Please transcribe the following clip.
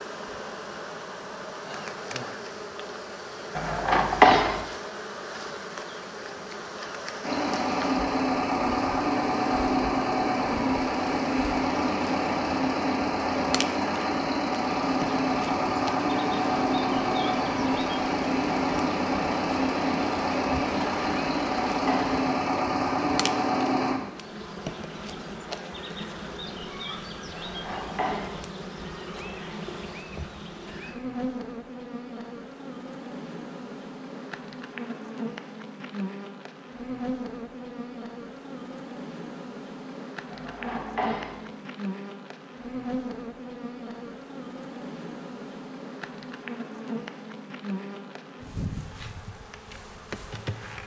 (no speech)